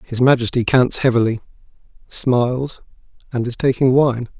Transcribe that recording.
His Majesty cants heavily, smiles, and is taking wine.